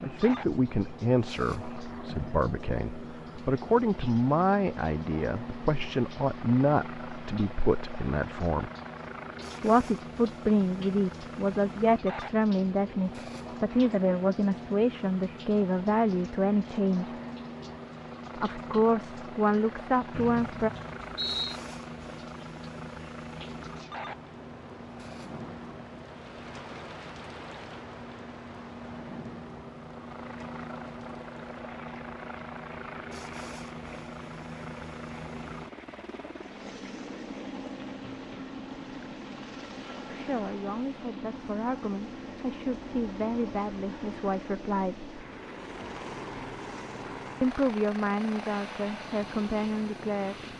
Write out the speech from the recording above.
I think that we can answer, said Barbicane. But according to my idea, the question ought not to be put in that form. What its footprint with it was as yet extremely indefinite, but Isabel was in a situation that gave a value to any change. Of course, one looks up to one's friend. Sure, you only said that for argument. I should feel very badly, his wife replied. Improve your mind, Miss Arthur, her companion declared.